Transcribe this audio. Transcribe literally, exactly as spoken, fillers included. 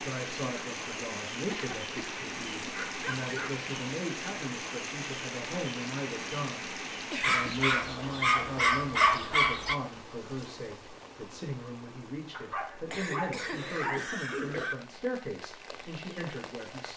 right side of the drive, look at that physical view, and that it was with the new cutting restrictions which have a whole new made it done. And we are mind of our memory before the time for her sake, that sitting room when he reached it, but in the minute he heard her coming from the front staircase, and she entered where he